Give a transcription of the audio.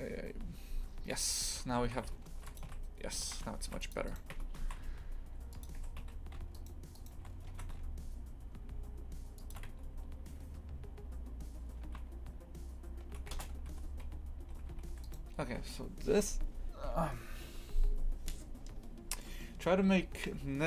Yes, now we have... Yes, now it's much better. Okay, so this... try to make